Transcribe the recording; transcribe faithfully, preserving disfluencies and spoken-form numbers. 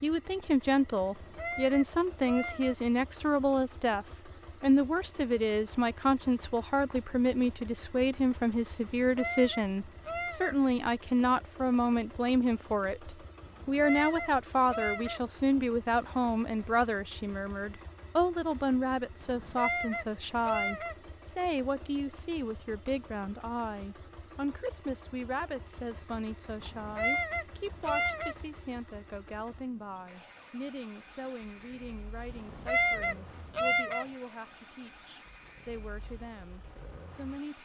You would think him gentle, yet in some things he is inexorable as death, and the worst of it is, my conscience will hardly permit me to dissuade him from his severe decision. Certainly I cannot for a moment blame him for it. "We are now without father, we shall soon be without home and brother," she murmured. "Oh, little Bunrabbit, so soft and so shy, say, what do you see with your big round eye?" "On Christmas we rabbits," says Bunny so shy, "keep watch to see Santa go galloping by. Knitting, sewing, reading, writing, ciphering will be all you will have to teach," they were to them. So many